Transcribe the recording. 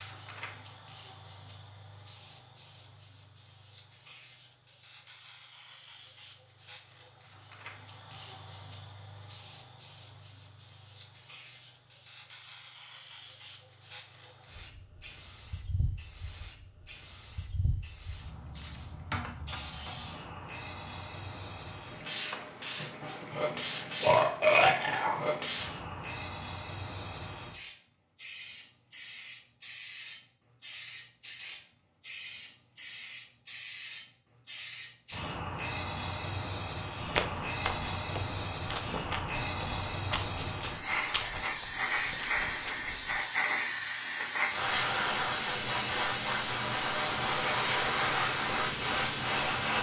(no speech)